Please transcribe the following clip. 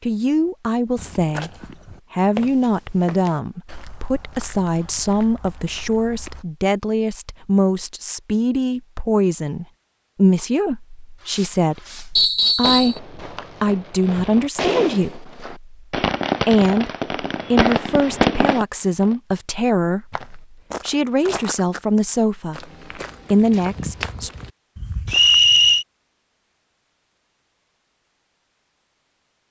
To you I will say, have you not, madame, put aside some of the surest, deadliest, most speedy poison?" "Monsieur," she said, I do not understand you." And in her first paroxysm of terror, she had raised herself from the sofa. In the next,